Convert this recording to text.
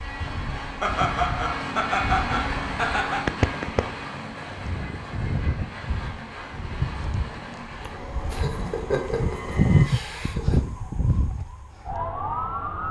(no speech)